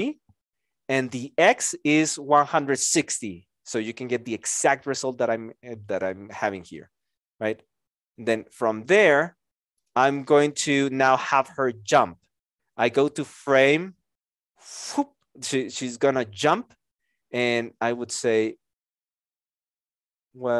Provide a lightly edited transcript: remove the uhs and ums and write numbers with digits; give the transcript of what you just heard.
and the X is 160. So you can get the exact result that I'm having here, right? And then from there, I'm going to now have her jump. I go to frame, whoop, she's gonna jump, and I would say, well,